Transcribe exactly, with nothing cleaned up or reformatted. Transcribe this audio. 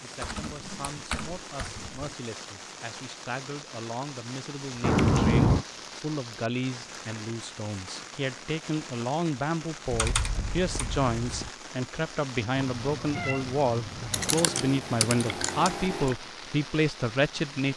The September sun smote us mercilessly as we straggled along the miserable native trail full of gullies and loose stones. He had taken a long bamboo pole, pierced the joints, and crept up behind a broken old wall close beneath my window. Our people replaced the wretched native